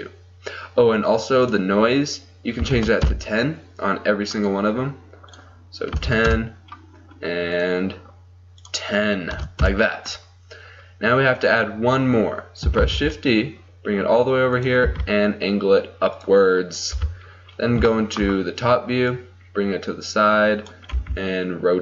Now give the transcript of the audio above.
Oh, and also the noise, you can change that to 10 on every single one of them. So 10 and 10, like that. Now we have to add one more. So press Shift D, bring it all the way over here, and angle it upwards. Then go into the top view, bring it to the side, and rotate.